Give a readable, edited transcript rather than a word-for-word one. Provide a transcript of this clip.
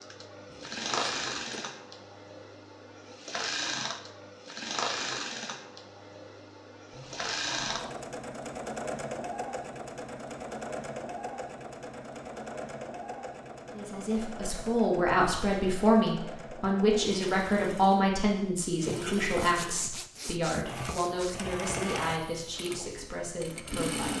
As if a scroll were outspread before me, on which is a record of all my tendencies and crucial acts. The Yard, well knows nervously eyed his chief's expressive profile.